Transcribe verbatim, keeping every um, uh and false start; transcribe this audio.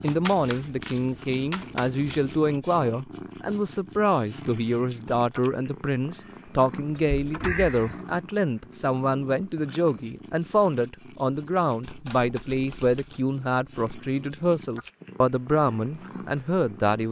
In the morning the king came, as usual, to inquire, and was surprised to hear his daughter and the prince talking gaily together. At length some one went to the jogi, and found it on the ground by the place where the queen had prostrated herself. He saw the Brahman, and heard that he